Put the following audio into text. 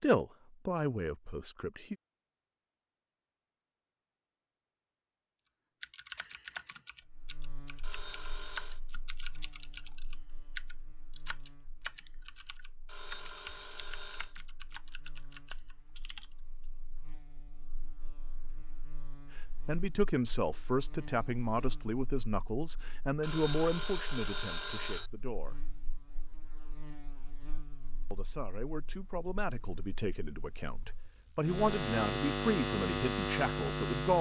Still, by way of postscript, and betook himself first to tapping modestly with his knuckles, and then to a more importunate attempt to shake the door. Baldassare were too problematical to be taken into account, but he wanted now to be free from any hidden shackles that would gall